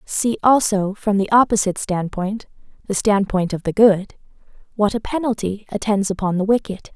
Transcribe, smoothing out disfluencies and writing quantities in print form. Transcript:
See also, from the opposite standpoint, the standpoint of the good, what a penalty attends upon the wicked.